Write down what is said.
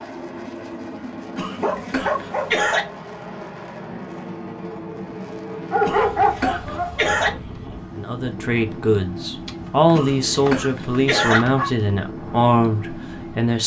and other trade goods. All these soldier police were mounted and armed, and their